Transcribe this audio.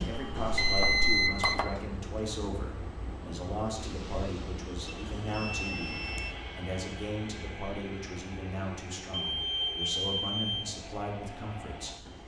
Every cost applied to must be reckoned twice over, as a loss to the party which was even now too weak, and as a gain to the party which was even now too strong. You're so abundantly supplied with comforts,